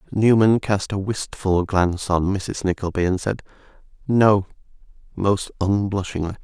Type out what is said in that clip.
Newman cast a wistful glance on Mrs. Nickleby and said, "No," most unblushingly.